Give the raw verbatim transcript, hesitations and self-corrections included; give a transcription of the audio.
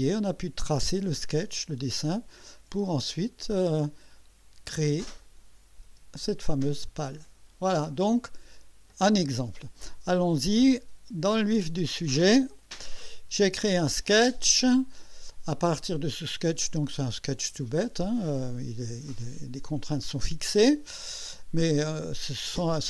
Et on a pu tracer le sketch, le dessin, pour ensuite euh, créer cette fameuse pale. Voilà, donc un exemple. Allons-y dans le vif du sujet. J'ai créé un sketch. À partir de ce sketch, donc c'est un sketch tout bête, hein, euh, il est, il est, les contraintes sont fixées, mais euh, ce sont, ça